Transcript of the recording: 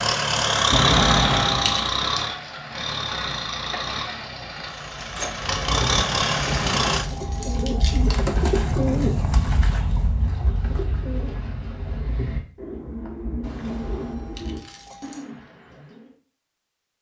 (no speech)